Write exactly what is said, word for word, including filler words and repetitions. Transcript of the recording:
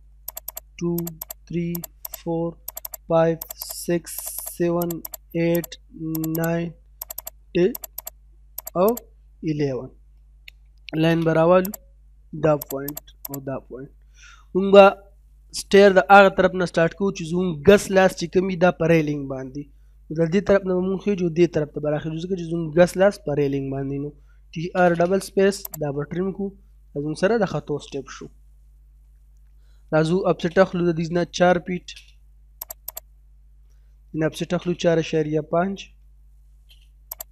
two, three, four, five, six, seven, eight, nine, ten और eleven. Line براوالو دا point او دا point. مونږ سټیر د هغه طرف نه سٹارټ کوو چې زموږ ګس لاس چې کوم دا په ریلینګ باندې د دې طرف نه مونږ خېجو دې طرف ته براخېجو ځکه چې زموږ ګس لاس په ریلینګ باندې نو ټي آر ډبل سپیس دا به ټریم کو زموږ سره د خطو سټیپ شو راځو اپسیټ اخلو د دې نه چار پیټ نه اپسیټ اخلو چار اشاریه پنځ